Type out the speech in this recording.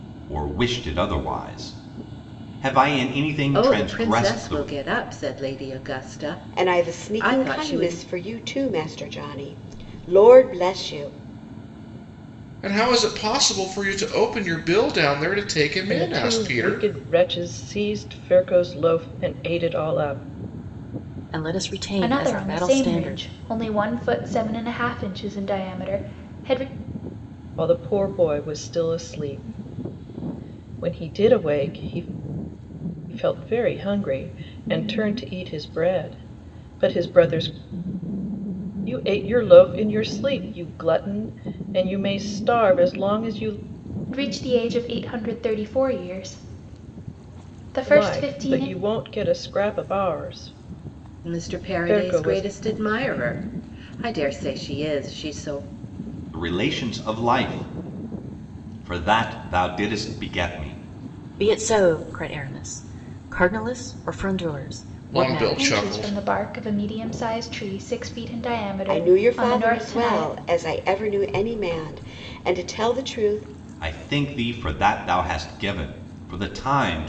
or wished it otherwise. Have I in anything transgressed the... Oh, the princess will get up, said Lady Augusta. And I've a sneaking kindness for you too, Master Johnny. Lord bless you. And how is it possible for you to open your bill down there to take him in? Asked Peter. The wicked wretches seized Ferko's loaf and ate it all up. And let us retain another as our battle standard. Ridge, only 1 foot 7.5 inches in diameter, while the poor boy was still asleep. When he did awake, he felt very hungry and turned to eat his bread. But his brothers, "You ate your loaf in your sleep, you glutton, and you may starve as long as you..." Reach the age of 834 years. The first 15... But you won't get a scrap of ours. Mr. Paraday's greatest admirer. I dare say she is. She's so... Relations of life. For that thou didst beget me. Be it so, cried Aramis. Cardinalis or frondeurs? Longbill chuckled. From the bark of a medium-sized tree 6 feet in diameter. I knew your father as well as I ever knew any man, and to tell the truth, I thank thee for that thou hast given, for the time